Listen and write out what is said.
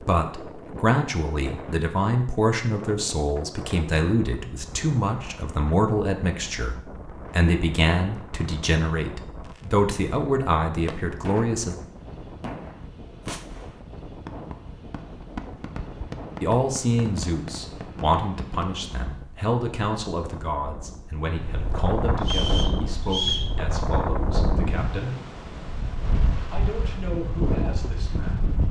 But gradually, the divine portion of their souls became diluted with too much of the mortal admixture, and they began to degenerate. Though to the outward eye they appeared glorious as the all-seeing Zeus, wanting to punish them, held a council of the gods, and when he had called them together, he spoke as follows. The captain: I don't know who has this map.